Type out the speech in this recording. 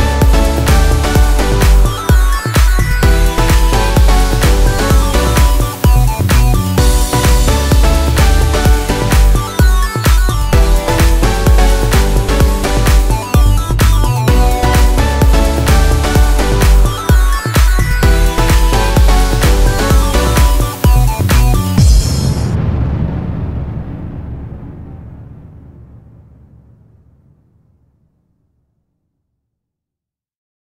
(no speech)